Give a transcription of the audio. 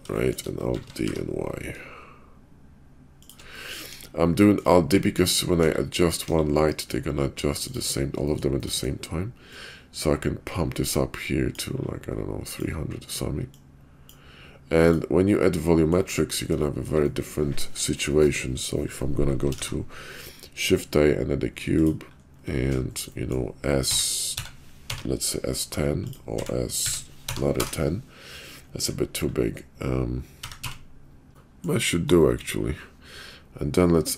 right? And Alt D and Y. I'm doing Alt D because when I adjust one light, they're gonna adjust at the same, all of them at the same time. So I can pump this up here to like, I don't know, 300 or something. And when you add volumetrics, you're gonna have a very different situation. So if I'm gonna go to Shift A and add a cube, and you know, S, let's say S10 or S another 10, that's a bit too big. I should do actually. And then let's